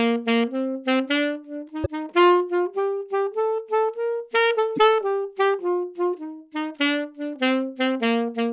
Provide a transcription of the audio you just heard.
(no speech)